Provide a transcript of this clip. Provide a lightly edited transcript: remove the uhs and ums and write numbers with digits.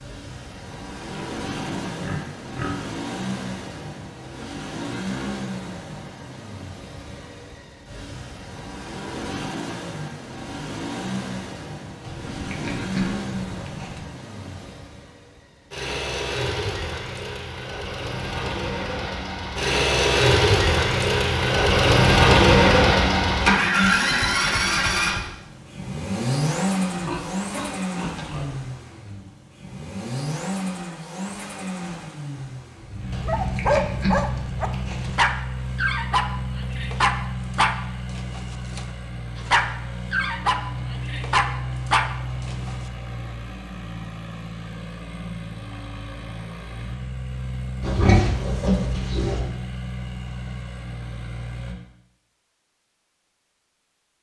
(no speech)